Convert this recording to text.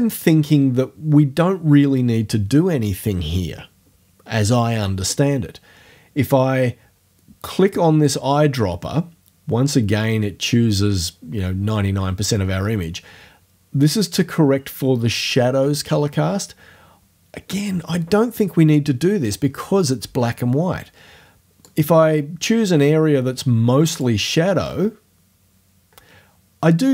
I'm thinking that we don't really need to do anything here, as I understand it. If I click on this eyedropper, once again it chooses 99% of our image. This is to correct for the shadows color cast. Again, I don't think we need to do this because it's black and white. If I choose an area that's mostly shadow, I do